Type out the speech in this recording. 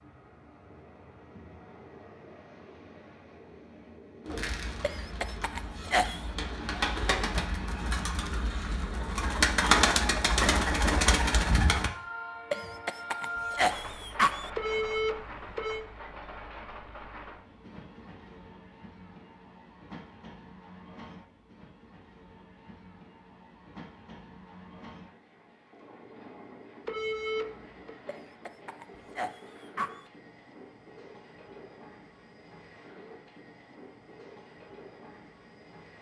(no speech)